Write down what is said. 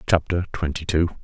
Chapter 22